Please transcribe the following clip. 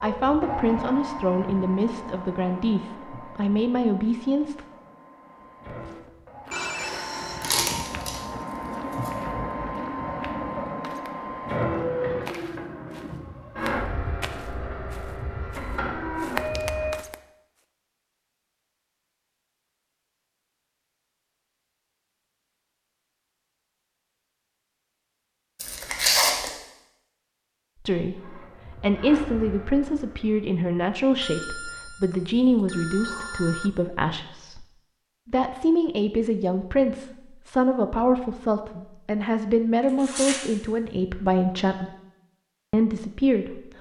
I found the prince on his throne in the midst of the grandees. I made my obeisance. And instantly the princess appeared in her natural shape, but the genie was reduced to a heap of ashes. That seeming ape is a young prince, son of a powerful sultan, and has been metamorphosed into an ape by enchantment, and disappeared,